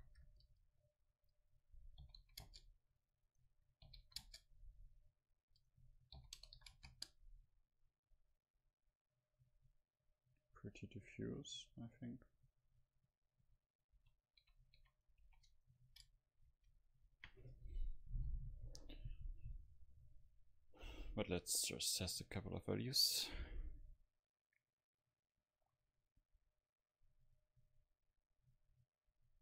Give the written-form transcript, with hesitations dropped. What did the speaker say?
Pretty diffuse, I think. But let's just test a couple of values.